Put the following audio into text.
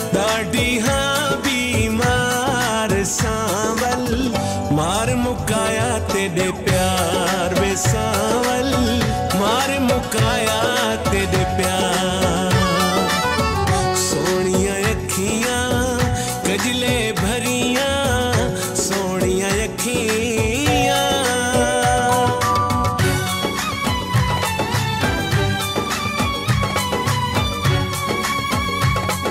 ॾाढी हाँ बीमार सांवल मार मुकाया तेरे प्यार वे सांवल मार मुकाया तेरे प्यार। सोनिया अखियां कजले भरियां सोनिया अखियां